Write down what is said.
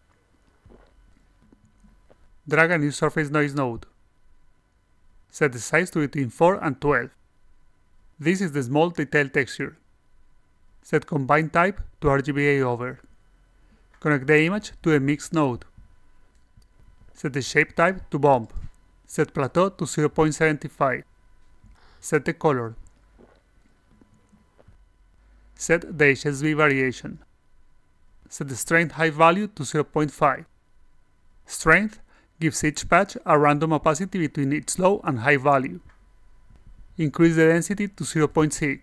Drag a new surface noise node. Set the size to between 4 and 12. This is the small detail texture. Set combine type to RGBA over. Connect the image to the mix node. Set the shape type to bump. Set plateau to 0.75. Set the color. Set the HSV variation. Set the strength height value to 0.5. Strength gives each patch a random opacity between its low and high value. Increase the density to 0.6.